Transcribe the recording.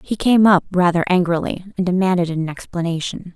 He came up rather angrily and demanded an explanation.